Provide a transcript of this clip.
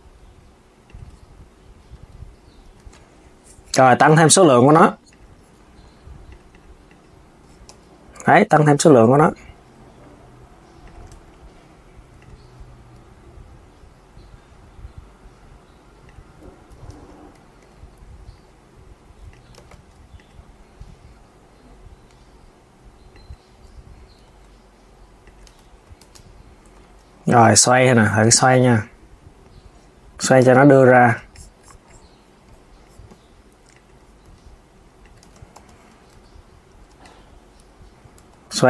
Rồi tăng thêm số lượng của nó. Đấy, tăng thêm số lượng của nó. Rồi xoay nè, thử xoay nha. Xoay cho nó đưa ra. Xoay